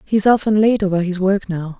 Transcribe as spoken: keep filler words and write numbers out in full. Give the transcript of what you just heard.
He's often late over his work now.